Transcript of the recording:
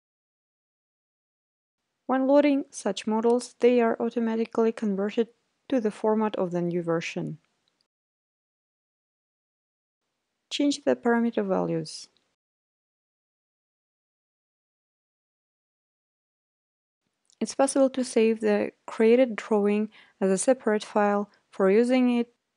When loading such models, they are automatically converted to the format of the new version. Change the parameter values. It's possible to save the created drawing as a separate file for using it